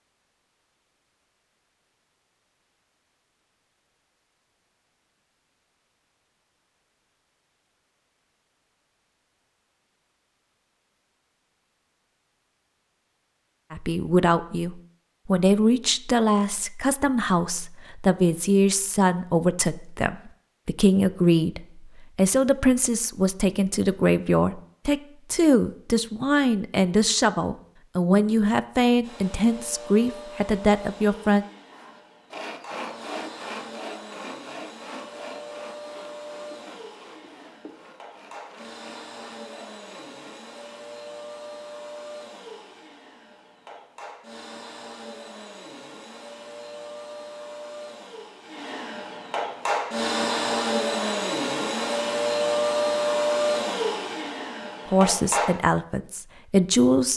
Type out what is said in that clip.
Happy without you. When they reached the last custom house, the vizier's son overtook them. The king agreed, and so the princess was taken to the graveyard. Take too this wine and this shovel, and when you have feigned intense grief at the death of your friend, horses and elephants, and jewels